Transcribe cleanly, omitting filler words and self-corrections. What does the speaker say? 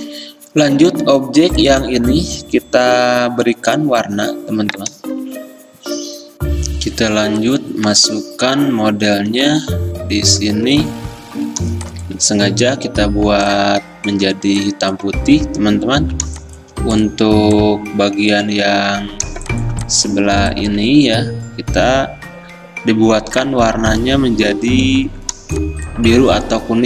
Lanjut, objek yang ini kita berikan warna, teman-teman. Kita lanjut masukkan modelnya di sini. Sengaja kita buat menjadi hitam putih, teman-teman. Untuk bagian yang sebelah ini ya, kita dibuatkan warnanya menjadi biru atau kuning.